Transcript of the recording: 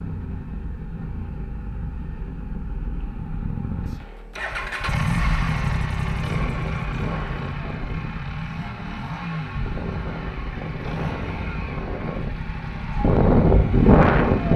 (no speech)